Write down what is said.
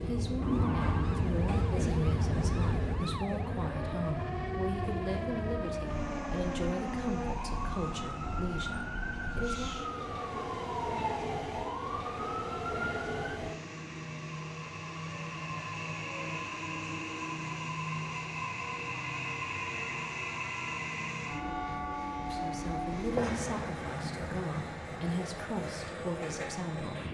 There's one morning, through all the busy years of his life, was one quiet home, where he could live in liberty and enjoy the comforts of culture and leisure. It is like himself a living sacrifice to God, and his cross for his example.